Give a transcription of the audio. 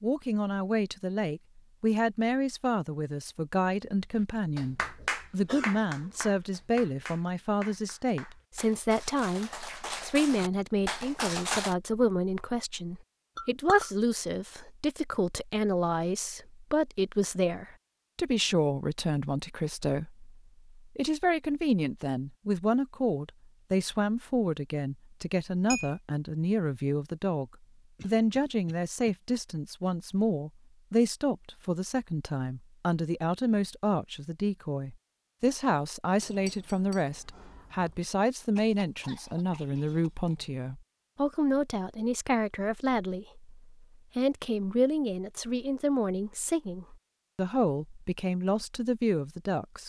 Walking on our way to the lake, we had Mary's father with us for guide and companion. The good man served as bailiff on my father's estate. Since that time, 3 men had made inquiries about the woman in question. It was elusive, difficult to analyze, but it was there. To be sure, returned Monte Cristo. It is very convenient, then. With one accord, they swam forward again to get another and a nearer view of the dog. Then, judging their safe distance once more, they stopped for the second time, under the outermost arch of the decoy. This house, isolated from the rest, had besides the main entrance another in the Rue Ponthieu. Welcome no doubt in his character of Ladley, and came reeling in at 3 in the morning, singing. The whole became lost to the view of the ducks.